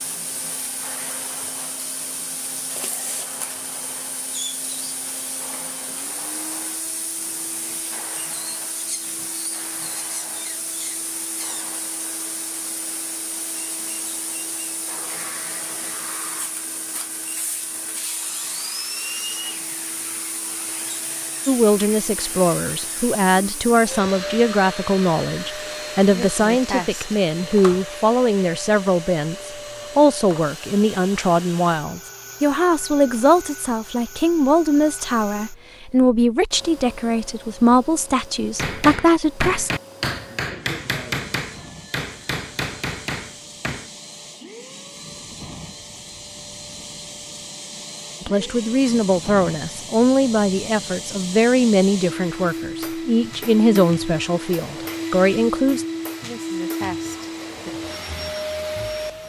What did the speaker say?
Wilderness explorers who add to our sum of geographical knowledge, and of the scientific men who, following their several bents, also work in the untrodden wilds. Your house will exalt itself like King Waldemar's tower, and will be richly decorated with marble statues like that at Preston. With reasonable thoroughness only by the efforts of very many different workers, each in his own special field. Gory includes... This is a test.